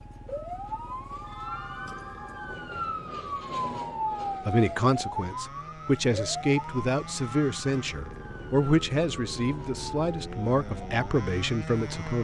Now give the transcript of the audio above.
of any consequence which has escaped without severe censure, or which has received the slightest mark of approbation from its opponent.